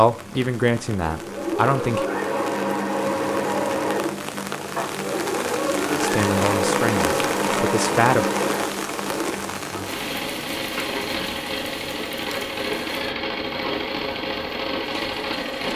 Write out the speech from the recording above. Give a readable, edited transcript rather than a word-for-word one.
Well, even granting that, I don't think standing on the strings with this fat of